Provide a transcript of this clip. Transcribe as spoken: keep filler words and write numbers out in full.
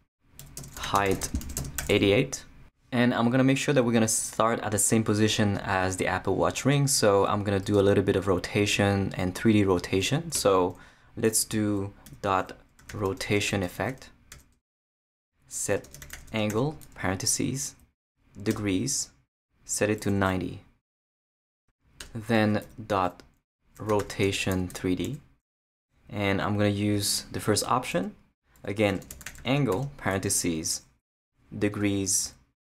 height eighty-eight. And I'm gonna make sure that we're gonna start at the same position as the Apple Watch ring. So I'm gonna do a little bit of rotation and three D rotation. So let's do dot rotation effect, set angle, parentheses, degrees, set it to ninety. Then dot rotation three D. And I'm gonna use the first option. Again, angle, parentheses, degrees,